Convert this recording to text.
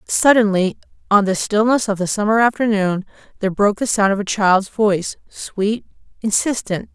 Suddenly, on the stillness of the summer afternoon, there broke the sound of a child's voice, sweet, insistent,